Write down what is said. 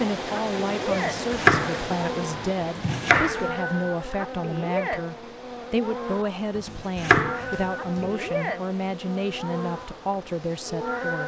Even if all life on the surface of the planet was dead, this would have no effect on the magter. They would go ahead as planned, without emotion or imagination enough to alter their set course.